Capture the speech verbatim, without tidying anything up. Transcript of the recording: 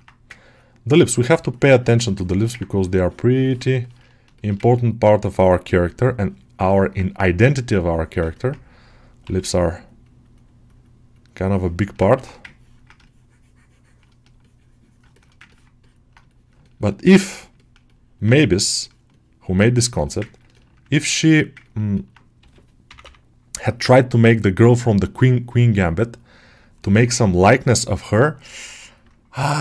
The lips. We have to pay attention to the lips because they are pretty important part of our character and our in identity of our character. Lips are kind of a big part. But if Mavis, who made this concept, if she mm, had tried to make the girl from the Queen, Queen Gambit, to make some likeness of her,